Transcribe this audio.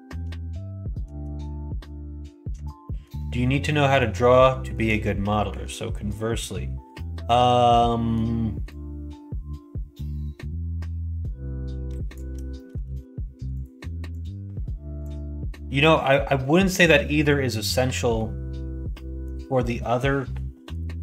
Do you need to know how to draw to be a good modeler? So conversely, you know, I wouldn't say that either is essential or the other.